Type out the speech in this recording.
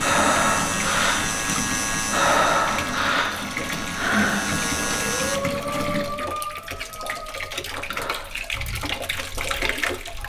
(no speech)